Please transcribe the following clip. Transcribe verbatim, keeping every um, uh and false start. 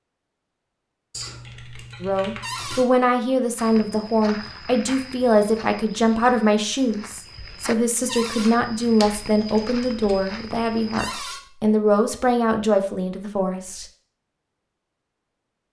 Though, but when I hear the sound of the horn, I do feel as if I could jump out of my shoes. So his sister could not do less than open the door with a heavy heart, and the rose sprang out joyfully into the forest.